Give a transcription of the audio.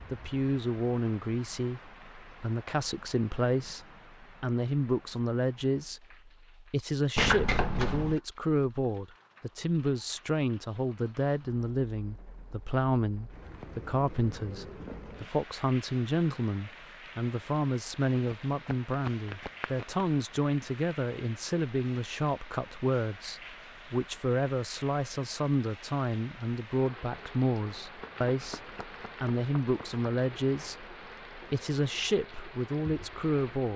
The pews are worn and greasy, and the cassocks in place, and the hymn books on the ledges. It is a ship with all its crew aboard. The timbers strain to hold the dead and the living, the ploughmen, the carpenters, the fox-hunting gentlemen, and the farmers smelling of mud and brandy. Their tongues join together in syllabing the sharp-cut words, which forever slice asunder time and the broad-backed moors. Place, and the hymn books on the ledges. It is a ship with all its crew aboard.